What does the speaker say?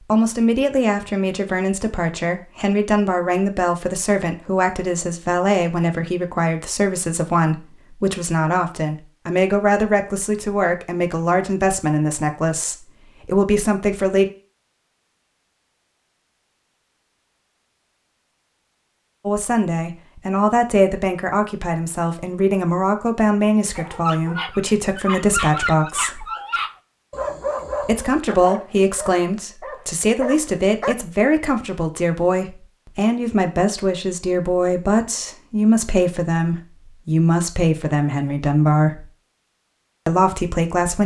Almost immediately after Major Vernon's departure, Henry Dunbar rang the bell for the servant who acted as his valet whenever he required the services of one, which was not often. "I may go rather recklessly to work and make a large investment in this necklace. It will be something for Lady..." It was Sunday, and all that day the banker occupied himself in reading a Morocco-bound manuscript volume, which he took from the dispatch box. "It's comfortable," he exclaimed. "To say the least of it, it's very comfortable, dear boy. And you've my best wishes, dear boy, but you must pay for them. You must pay for them, Henry Dunbar." A lofty plate glass window